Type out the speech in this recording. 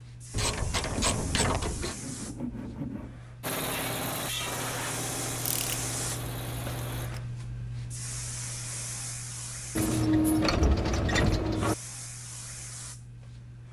(no speech)